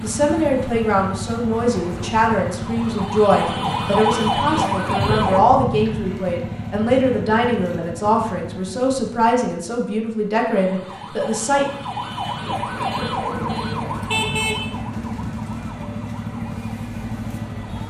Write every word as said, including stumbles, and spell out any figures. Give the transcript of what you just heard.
The seminary playground was so noisy with chatter and screams of joy that it was impossible to remember all the games we played, and later the dining room and its offerings were so surprising and so beautifully decorated that the sight